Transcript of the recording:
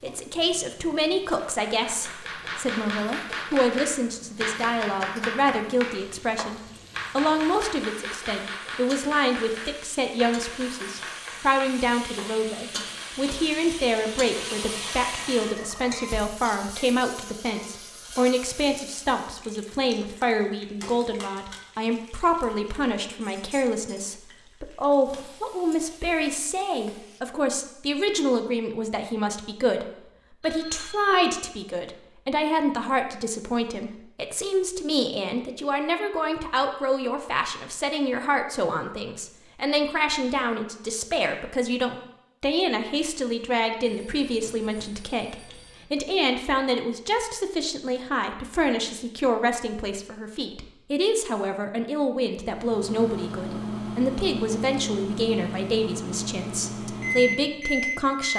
"It's a case of too many cooks, I guess," said Marilla, who had listened to this dialogue with a rather guilty expression. Along most of its extent it was lined with thick-set young spruces, crowding down to the roadway, with here and there a break where the back field of a Spencervale farm came out to the fence, or an expanse of stumps was aflame with fireweed and goldenrod. "I am properly punished for my carelessness. But oh, what will Miss Barry say? Of course, the original agreement was that he must be good. But he tried to be good, and I hadn't the heart to disappoint him. It seems to me, Anne, that you are never going to outgrow your fashion of setting your heart so on things, and then crashing down into despair because you don't—" Diana hastily dragged in the previously mentioned keg, and Anne found that it was just sufficiently high to furnish a secure resting place for her feet. It is, however, an ill wind that blows nobody good, and the pig was eventually the gainer by Davy's mischance. Lay a big pink conch shell